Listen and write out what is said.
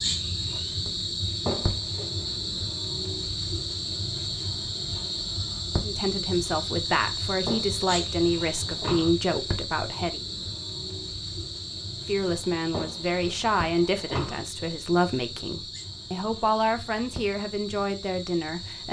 Contented himself with that, for he disliked any risk of being joked about Hetty. Fearless man was very shy and diffident as to his lovemaking. I hope all our friends here have enjoyed their dinner.